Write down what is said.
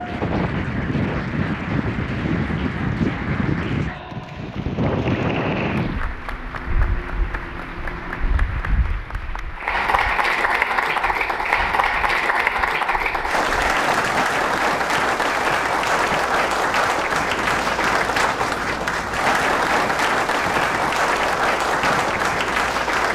(no speech)